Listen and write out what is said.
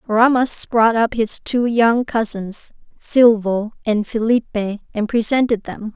Ramas brought up his 2 young cousins, Silvo and Felipe, and presented them.